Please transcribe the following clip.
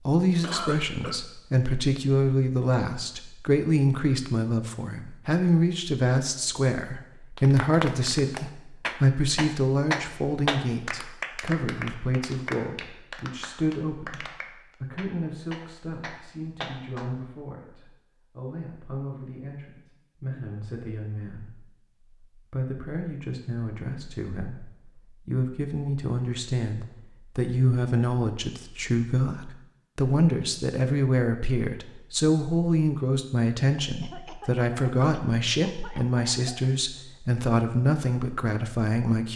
All these expressions, and particularly the last, greatly increased my love for him. Having reached a vast square, in the heart of the city, I perceived a large folding gate, covered with plates of gold, which stood open. A curtain of silk stuff seemed to be drawn before it. A lamp hung over the entrance. "Madam," said the young man, "by the prayer you just now addressed to him, you have given me to understand that you have a knowledge of the true God." The wonders that everywhere appeared so wholly engrossed my attention that I forgot my ship and my sisters and thought of nothing but gratifying my curiosity.